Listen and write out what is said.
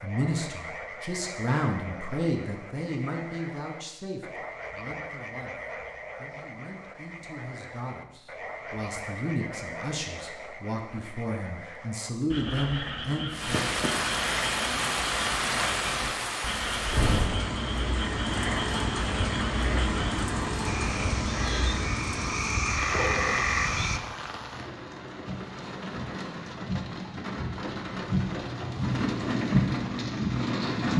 The minister kissed ground and prayed that they might be vouchsafed length of life, that he might be to his daughters, whilst the eunuchs and ushers walked before him and saluted them and prayed.